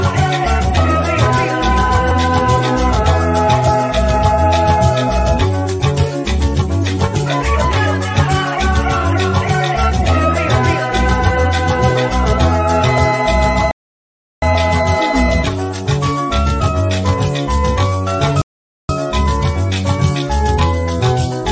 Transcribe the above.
(no speech)